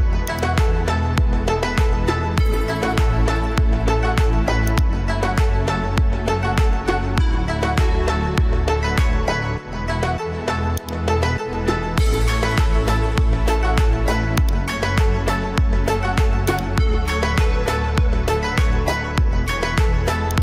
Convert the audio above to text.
(no speech)